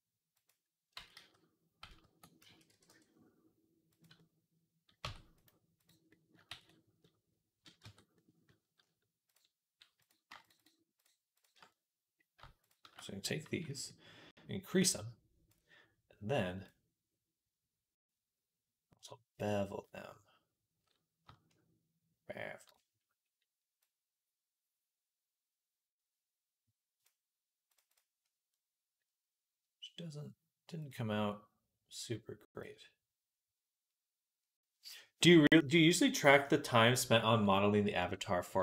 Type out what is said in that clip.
So I'm going to take these, increase them, and then also bevel them. Bevel. Which didn't come out super great. Do you usually track the time spent on modeling the avatar for